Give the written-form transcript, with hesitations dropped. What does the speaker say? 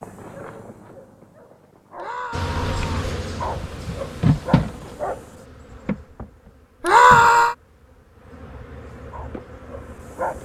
(no speech)